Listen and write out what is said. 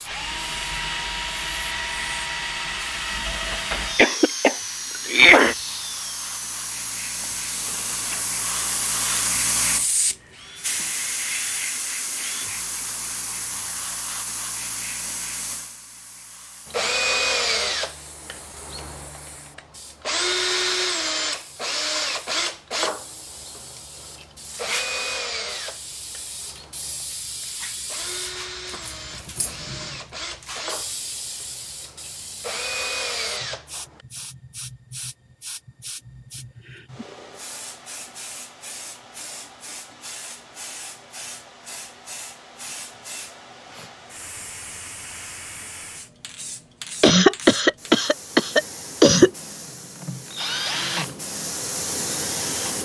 (no speech)